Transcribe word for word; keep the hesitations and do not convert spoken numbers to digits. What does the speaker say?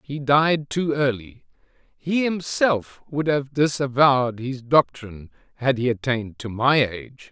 he died too early. He himself would have disavowed his doctrine had he attained to my age.